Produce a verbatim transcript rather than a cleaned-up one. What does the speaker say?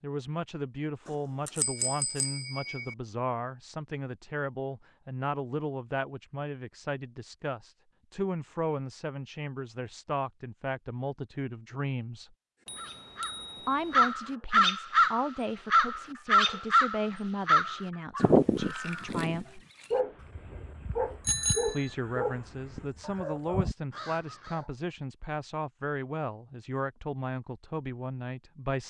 There was much of the beautiful, much of the wanton, much of the bizarre, something of the terrible, and not a little of that which might have excited disgust. To and fro in the seven chambers there stalked, in fact, a multitude of dreams. I'm going to do penance all day for coaxing Sarah to disobey her mother, she announced with chastened triumph. Please your reverences, that some of the lowest and flattest compositions pass off very well, as Yorick told my Uncle Toby one night, by